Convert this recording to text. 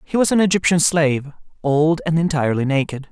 He was an Egyptian slave, old and entirely naked.